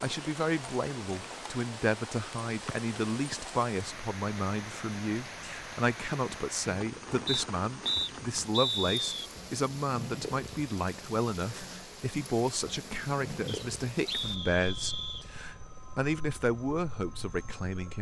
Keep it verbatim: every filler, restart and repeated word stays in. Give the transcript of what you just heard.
I should be very blamable to endeavour to hide any the least bias upon my mind from you, and I cannot but say that this man, this Lovelace, is a man that might be liked well enough if he bore such a character as Mister Hickman bears. And even if there were hopes of reclaiming him,